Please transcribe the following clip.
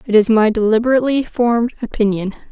It is my deliberately formed opinion